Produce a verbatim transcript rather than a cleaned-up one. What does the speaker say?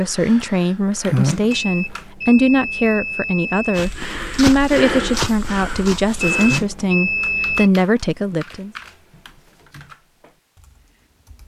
a certain train from a certain station and do not care for any other, no matter if it should turn out to be just as interesting, then never take a Lipton.